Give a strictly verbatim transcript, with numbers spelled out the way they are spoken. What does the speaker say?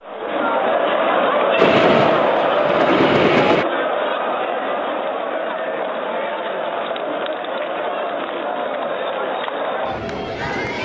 (no speech)